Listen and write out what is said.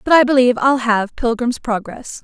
but I believe I'll have Pilgrim's Progress.